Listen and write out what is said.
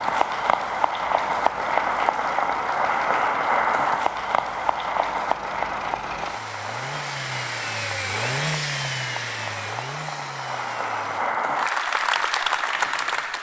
(no speech)